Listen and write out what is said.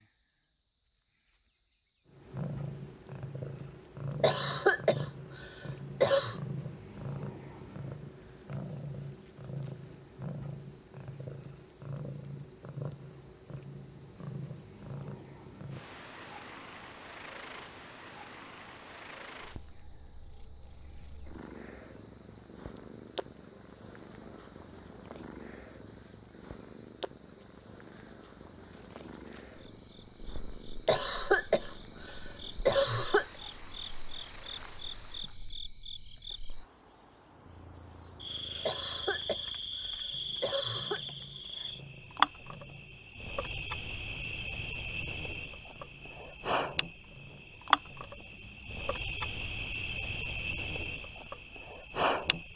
(no speech)